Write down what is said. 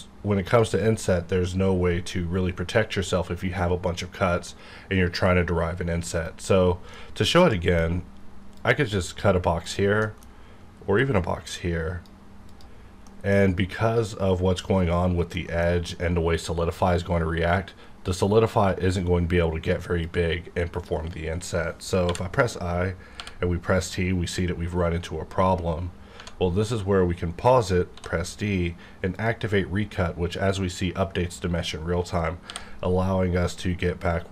when it comes to inset, there's no way to really protect yourself if you have a bunch of cuts and you're trying to derive an inset. So to show it again, I could just cut a box here or even a box here. And because of what's going on with the edge and the way Solidify is going to react, the Solidify isn't going to be able to get very big and perform the inset. So if I press I and we press T, we see that we've run into a problem. Well, this is where we can pause it, press D, and activate Recut, which as we see updates the mesh in real time, allowing us to get back